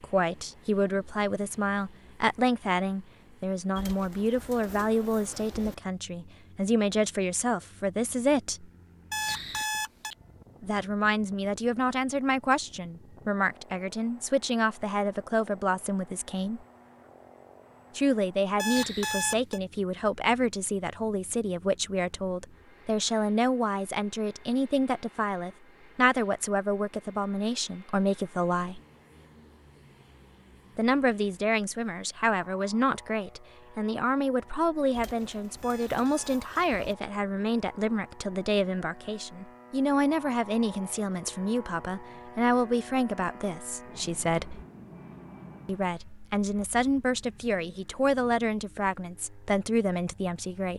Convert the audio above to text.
"Quite," he would reply with a smile, at length adding, "There is not a more beautiful or valuable estate in the country, as you may judge for yourself, for this is it." "That reminds me that you have not answered my question," remarked Egerton, switching off the head of a clover blossom with his cane. Truly, they had need to be forsaken if he would hope ever to see that holy city of which we are told, "There shall in no wise enter it anything that defileth, neither whatsoever worketh abomination, or maketh a lie." The number of these daring swimmers, however, was not great, and the army would probably have been transported almost entire if it had remained at Limerick till the day of embarkation. "You know I never have any concealments from you, Papa, and I will be frank about this," she said. He read, and in a sudden burst of fury he tore the letter into fragments, then threw them into the empty grate.